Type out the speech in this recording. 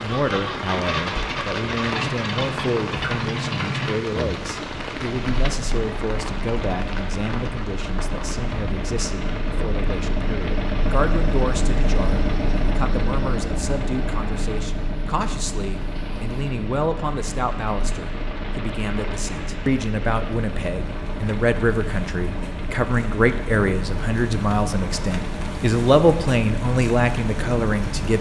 In order, however, that we may understand more fully the formation of these greater lakes, it will be necessary for us to go back and examine the conditions that seem to have existed before the glacial period. The guardroom door stood ajar, and caught the murmurs of subdued conversation. Cautiously, and leaning well upon the stout baluster, he began the descent. The region about Winnipeg, in the Red River country, covering great areas of hundreds of miles in extent, is a level plain only lacking the coloring to give